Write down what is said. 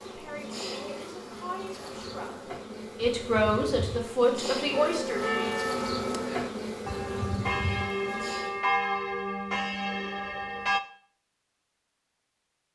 It grows at the foot of the oyster trees.